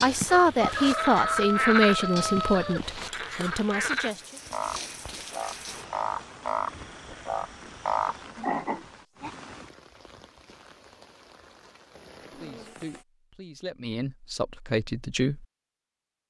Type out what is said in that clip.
I saw that he thought the information was important, and to my suggestion... Please let me in, supplicated the Jew.